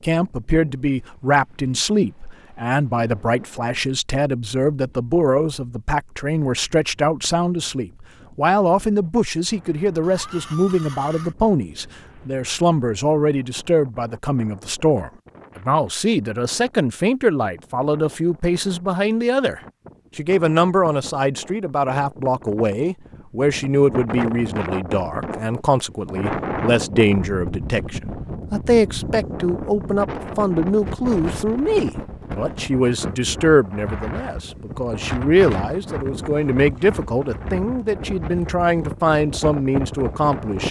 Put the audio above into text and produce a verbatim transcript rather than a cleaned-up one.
Camp appeared to be wrapped in sleep, and by the bright flashes Tad observed that the burros of the pack train were stretched out sound asleep, while off in the bushes he could hear the restless moving about of the ponies, their slumbers already disturbed by the coming of the storm. "I now see that a second fainter light followed a few paces behind the other." She gave a number on a side street about a half block away, where she knew it would be reasonably dark and consequently less danger of detection. "But they expect to open up a fund of new clues through me." But she was disturbed nevertheless, because she realized that it was going to make difficult a thing that she had been trying to find some means to accomplish